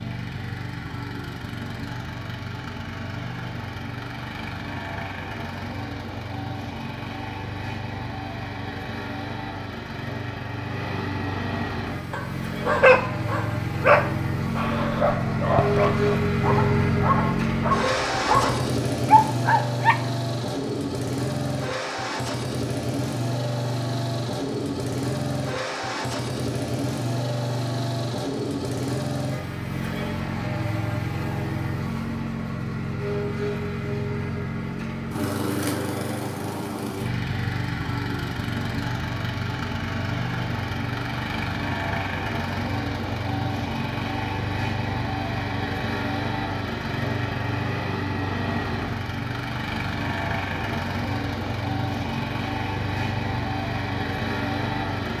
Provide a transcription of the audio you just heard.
(no speech)